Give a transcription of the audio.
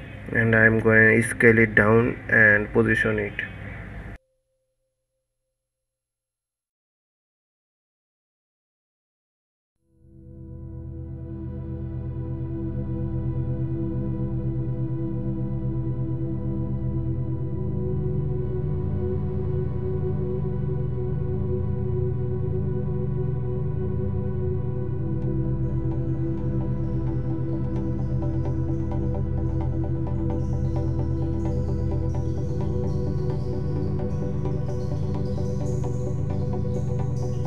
and I'm going to scale it down and position it.